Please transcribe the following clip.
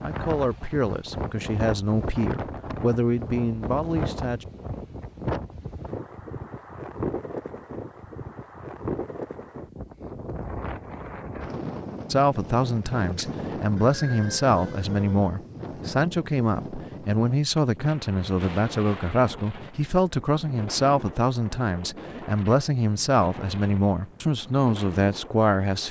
I call her peerless because she has no peer, whether it be in bodily stature. Himself 1,000 times, and blessing himself as many more. Sancho came up, and when he saw the countenance of the bachelor Carrasco, he fell to crossing himself 1,000 times, and blessing himself as many more. The nose of that squire has